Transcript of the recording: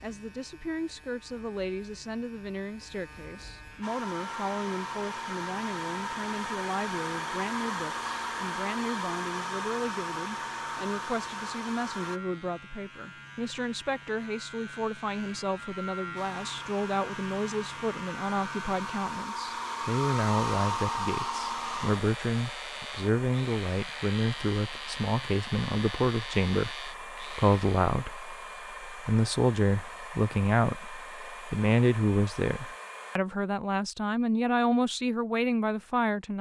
As the disappearing skirts of the ladies ascended the veneering staircase, Mortimer, following them forth from the dining room, turned into a library of brand-new books and brand-new bindings liberally gilded, and requested to see the messenger who had brought the paper. Mr. Inspector, hastily fortifying himself with another glass, strolled out with a noiseless foot and an unoccupied countenance. They were now arrived at the gates, where Bertrand, observing the light glimmer through a small casement of the portal chamber, called aloud, and the soldier, looking out, demanded who was there. I'd have heard that last time, and yet I almost see her waiting by the fire tonight.